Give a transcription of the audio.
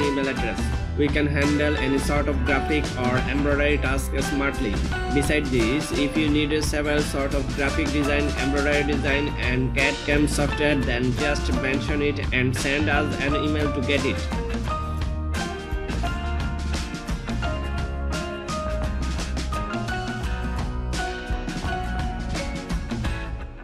email address. We can handle any sort of graphic or embroidery task smartly. Besides this, if you need several sort of graphic design, embroidery design and CAD/CAM software, then just mention it and send us an email to get it.